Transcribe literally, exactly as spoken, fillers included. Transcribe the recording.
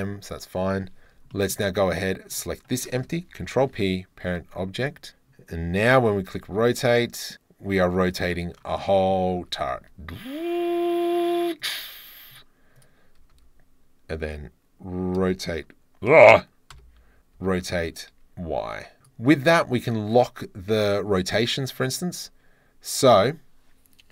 so that's fine. Let's now go ahead, select this empty, Control P, parent object. And now when we click rotate, we are rotating a whole turret. And then rotate, ugh, rotate Y. With that, we can lock the rotations, for instance. So